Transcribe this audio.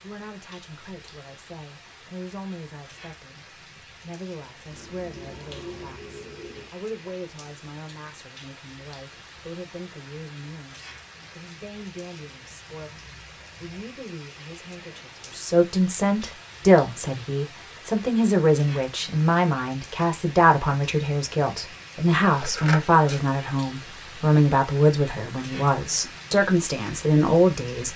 You are not attaching credit to what I say, and it is only as I expected. Nevertheless, I swear that I relate the facts. I would have waited till I was my own master to make my wife. It would have been for years and years. But his vain dandyism spoiled him. Would you believe that his handkerchiefs were soaked in scent? Still, said he, something has arisen which, in my mind, casts a doubt upon Richard Hare's guilt. In the house, when her father was not at home, roaming about the woods with her when he was. Circumstance that in old days